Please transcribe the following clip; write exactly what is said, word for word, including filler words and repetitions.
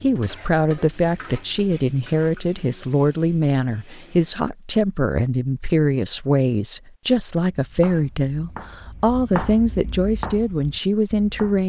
He was proud of the fact that she had inherited his lordly manner, his hot temper and imperious ways, just like a fairy tale, all the things that Joyce did when she was in Touraine.